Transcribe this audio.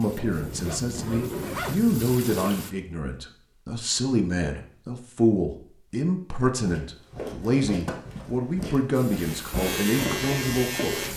appearance and says to me, "You know that I'm ignorant, a silly man, a fool, impertinent, lazy, what we Burgundians call an incorrigible fool.